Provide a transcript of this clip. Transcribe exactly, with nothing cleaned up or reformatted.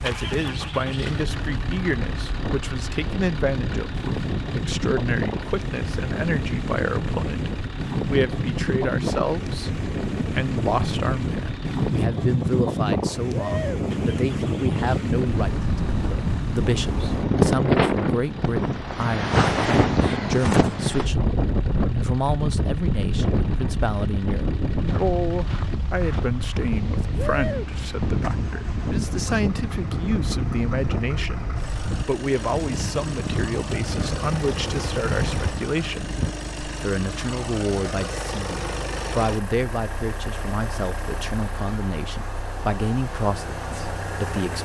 as it is by an industry eagerness which was taken advantage of, extraordinary quickness and energy by our opponent. We have betrayed ourselves and lost our man. We have been vilified so long that they think we have no right to complain. The bishops, assembled from Great Britain, Ireland, France, Germany, Switzerland, and from almost every nation and principality in Europe. Oh, I had been staying with a friend, said the doctor. It is the scientific use of the imagination, but we have always some material basis on which to start our speculation. For an eternal reward by deceiving, for I would thereby purchase for myself the eternal condemnation by gaining proselytes at the expense